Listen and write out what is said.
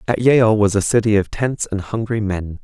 At Yale was a city of tense and hungry men.